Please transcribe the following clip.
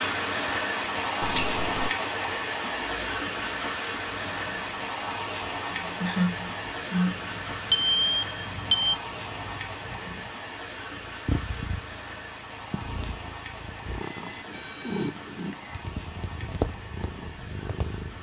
(no speech)